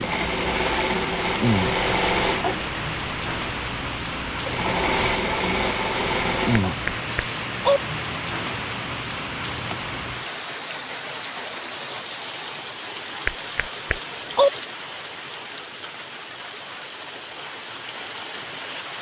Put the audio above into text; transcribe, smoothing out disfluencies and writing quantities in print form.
(no speech)